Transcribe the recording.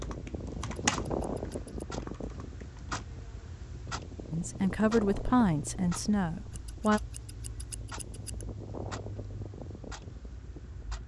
and covered with pines and snow. While